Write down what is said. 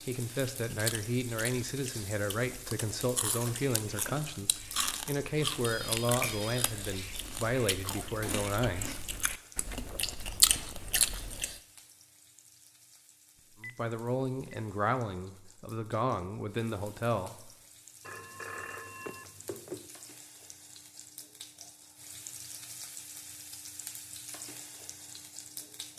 He confessed that neither he nor any citizen had a right to consult his own feelings or conscience in a case where a law of the land had been violated before his own eyes. By the rolling and growling of the gong within the hotel.